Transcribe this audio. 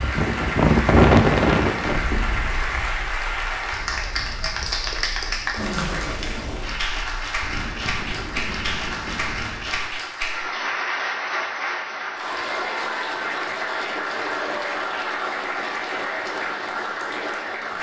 (no speech)